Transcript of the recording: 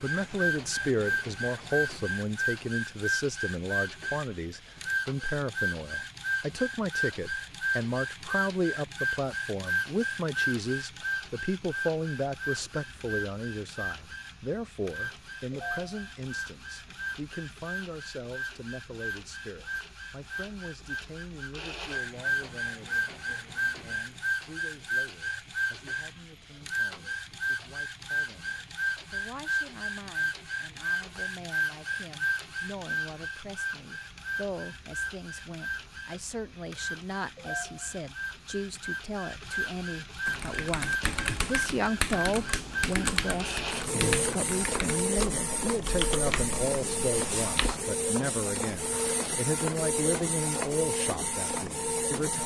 The methylated spirit is more wholesome when taken into the system in large quantities than paraffin oil. I took my ticket and marched proudly up the platform with my cheeses, the people falling back respectfully on either side. Therefore, in the present instance, we confined ourselves to methylated spirit. My friend was detained in Liverpool longer than he expected, and 3 days later, as he hadn't returned home, his wife called on me. So why should I mind an honorable man like him knowing what oppressed me, though, as things went, I certainly should not, as he said, choose to tell it to any but one. This young fellow went west, but returned later. He had taken up an oil stove once, but never again. It had been like living in an oil shop that week.